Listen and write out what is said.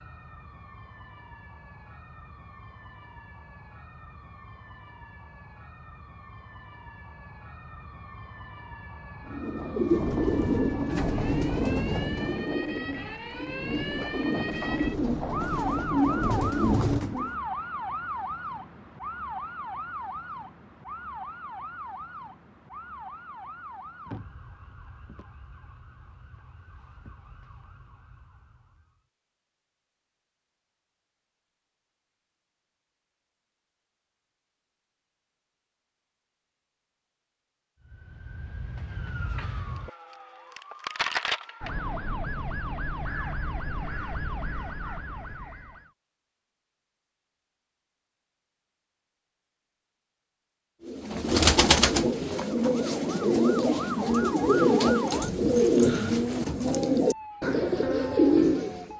(no speech)